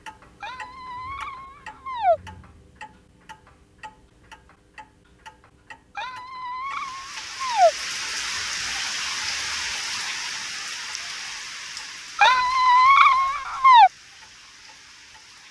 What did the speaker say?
(no speech)